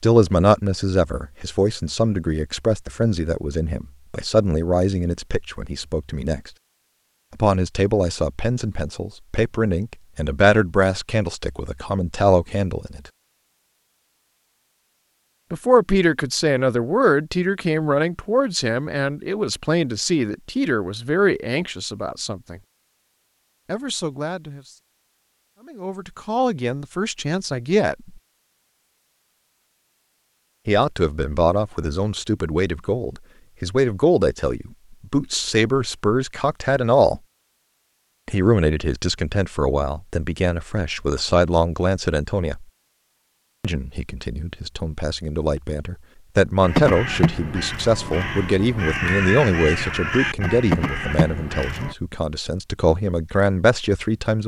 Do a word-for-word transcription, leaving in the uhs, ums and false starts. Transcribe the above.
Still as monotonous as ever, his voice in some degree expressed the frenzy that was in him, by suddenly rising in its pitch when he spoke to me next. Upon his table I saw pens and pencils, paper and ink, and a battered brass candlestick with a common tallow candle in it. Before Peter could say another word, Teeter came running towards him, and it was plain to see that Teeter was very anxious about something. Ever so glad to have seen you. Coming over to call again the first chance I get. He ought to have been bought off with his own stupid weight of gold. His weight of gold, I tell you. Boots, saber, spurs, cocked hat, and all. He ruminated his discontent for a while, then began afresh with a sidelong glance at Antonia. He continued, his tone passing into light banter, that Montero, should he be successful, would get even with me in the only way such a brute can get even with a man of intelligence who condescends to call him a gran bestia three times